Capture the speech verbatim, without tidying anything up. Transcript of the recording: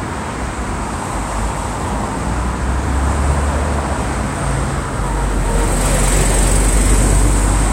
(no speech)